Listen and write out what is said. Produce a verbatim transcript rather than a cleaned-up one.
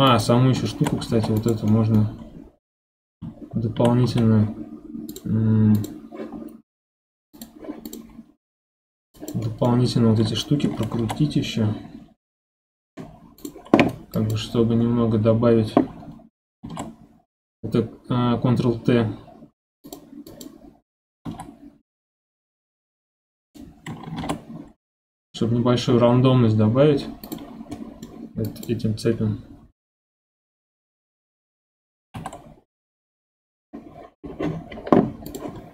А, саму еще штуку, кстати, вот эту можно дополнительно дополнительно вот эти штуки прокрутить еще, как бы, чтобы немного добавить. Это контрол-Т. Чтобы небольшую рандомность добавить этим цепям.